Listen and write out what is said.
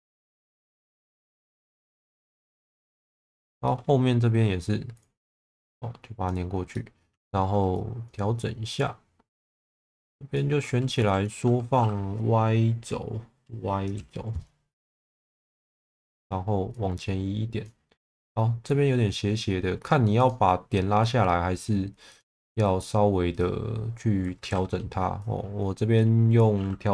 然后后面这边也是，就把它粘过去，然后调整一下，这边就选起来缩放 Y 轴，然后往前移一点。好，这边有点斜斜的，看你要把点拉下来，还是要稍微的去调整它。我这边用调